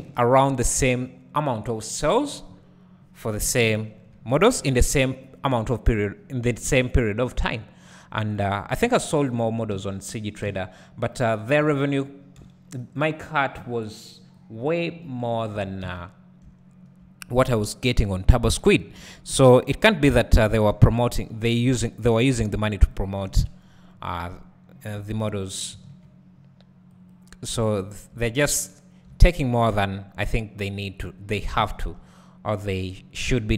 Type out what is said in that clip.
around the same amount of cells for the same models in the same amount of period, in the same period of time. And I think I sold more models on CG Trader, but their revenue, my cut was way more than what I was getting on TurboSquid. So it can't be that they were promoting, they were using the money to promote the models. So they're just taking more than I think they need to, they have to, or they should be